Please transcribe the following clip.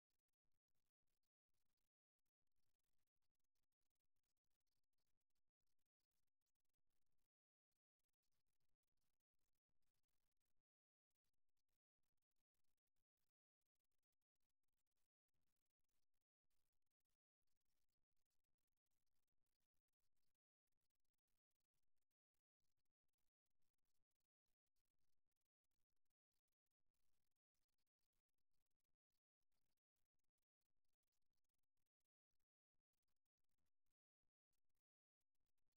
(no speech)